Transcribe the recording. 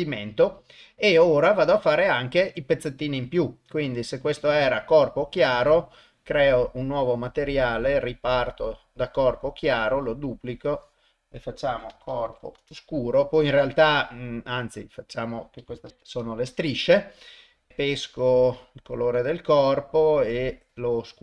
e ora vado a fare anche i pezzettini in più. Quindi se questo era corpo chiaro, creo un nuovo materiale, riparto da corpo chiaro, lo duplico e facciamo corpo scuro. Poi in realtà anzi facciamo che queste sono le strisce, pesco il colore del corpo e lo